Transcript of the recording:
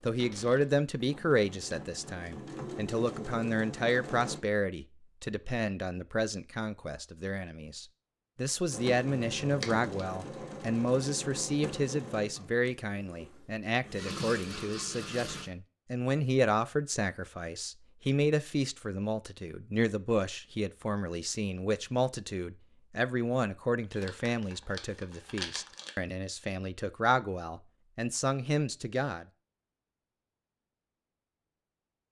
though he exhorted them to be courageous at this time, and to look upon their entire prosperity to depend on the present conquest of their enemies. This was the admonition of Raguel, and Moses received his advice very kindly, and acted according to his suggestion. And when he had offered sacrifice, he made a feast for the multitude, near the bush he had formerly seen, which multitude, every one according to their families, partook of the feast. Aaron and his family took Raguel, and sung hymns to God.